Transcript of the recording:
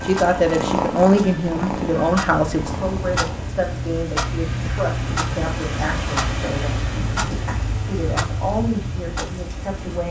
She thought that if she could only get him to their own house, it was so great a step gained that she would trust the captive actor so that he did it. After all these years that he had kept away